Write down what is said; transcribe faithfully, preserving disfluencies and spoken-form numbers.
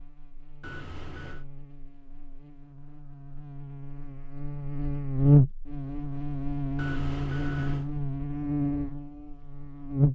(no speech)